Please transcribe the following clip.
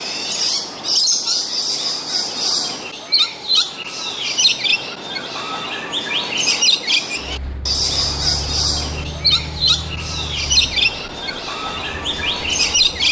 (no speech)